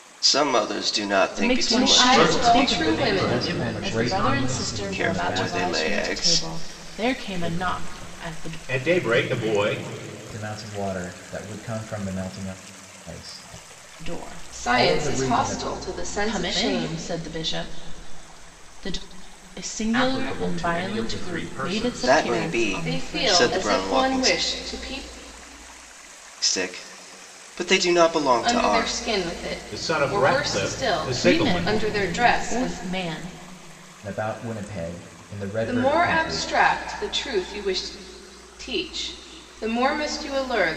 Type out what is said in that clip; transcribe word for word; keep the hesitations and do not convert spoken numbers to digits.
Some mothers do not think it's too much trouble. True women, as a brother and sister were about to rise from the table, there came a knock at the door. At daybreak, a boy. The amounts of water that would come from the melting of ice. Door. Science is hostile to the sense of shame, said the bishop. The door. A singular and violent group made its appearance. That may be, they feel said the brown walking wish to peep stick. But they do not belong to under our. Their skin with it. The son of Ratcliffe, still, the signalman, under their dress with man. And about Winnipeg, in the red. The more abstract the truth you wish to teach, the more must you allure